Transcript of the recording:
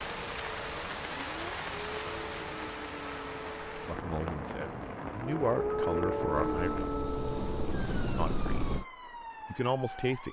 Dr. Mulligan said, "New art color for our island. Not green. You can almost taste it